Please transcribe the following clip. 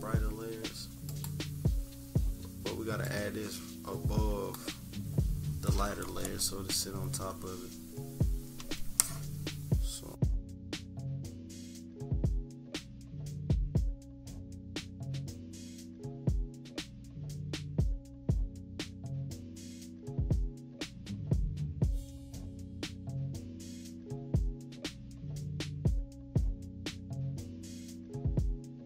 brighter layers, but we gotta add this above the lighter layer so to sit on top of it.